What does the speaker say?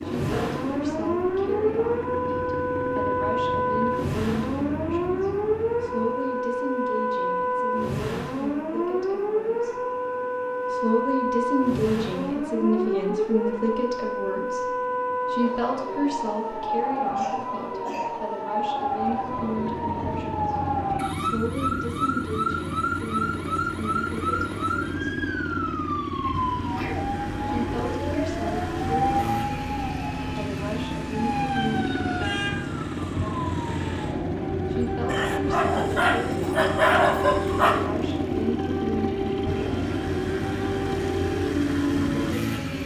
Slowly disengaging its significance from the thicket of words, she felt herself carried off her feet by the rush of incoherent impressions. Slowly disengaging its significance from the thicket of words, she felt herself carried off her feet by the rush of incoherent impressions. She felt herself carried off by the rush of incoherent impressions.